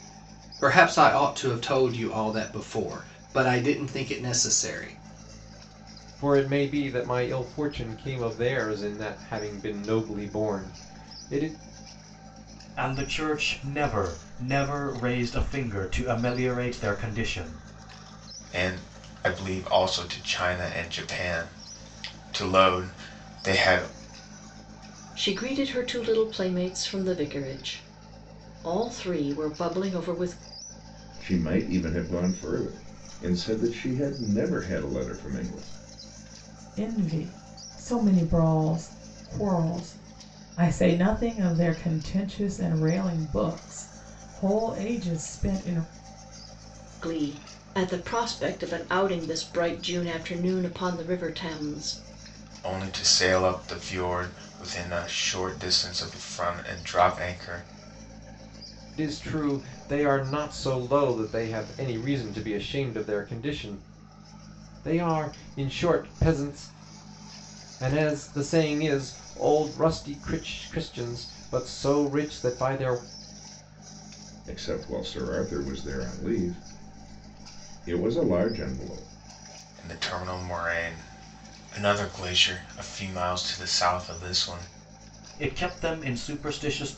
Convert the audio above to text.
Perhaps I ought to have told you all that before, but I didn't think it necessary. For it may be that my ill fortune came of theirs in that having been nobly born. And the Church never raised a finger to ameliorate their condition. And I believe also to China and Japan. To load, they had... She greeted her 2 little playmates from the vicarage. All 3 were bubbling over with... She might even have gone further and said that she had never had a letter from England. Envy. So many brawls, quarrels. I say nothing of their contentious and railing books. Whole ages spent in... Glee. At the prospect of an outing this bright June afternoon upon the River Thames. Only to sail up the fjord within a short distance of the front and drop anchor. It is true, they are not so low that they have any reason to be ashamed of their condition. They are, in short, peasants, and as the saying is, old rusty Christians, but so rich that by their... Except while Sir Arthur was there on leave. It was a large envelope. In the terminal moraine, another glacier a few miles to the south of this one. It kept them in superstitious